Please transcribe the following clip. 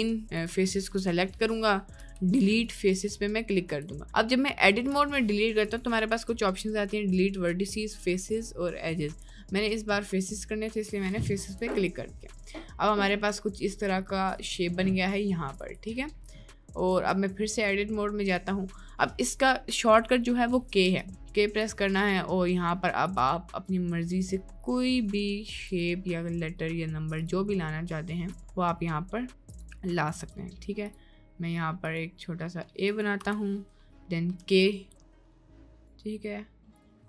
इन faces को select करूंगा, delete faces पे मैं क्लिक कर दूंगा। अब जब मैं एडिट मोड में डिलीट करता हूँ तो हमारे पास कुछ ऑप्शंस आती हैं, डिलीट वर्टिसेस, फेसेस और एजेस। मैंने इस बार फेसेस करने थे इसलिए मैंने फेसेस पे क्लिक कर दिया। अब हमारे पास कुछ इस तरह का शेप बन गया है यहाँ पर, ठीक है। और अब मैं फिर से एडिट मोड में जाता हूँ। अब इसका शॉर्टकट जो है वो के है, के प्रेस करना है और यहाँ पर अब आप अपनी मर्ज़ी से कोई भी शेप या लेटर या नंबर जो भी लाना चाहते हैं वो आप यहाँ पर ला सकते हैं, ठीक है। मैं यहाँ पर एक छोटा सा ए बनाता हूँ, देन के, ठीक है।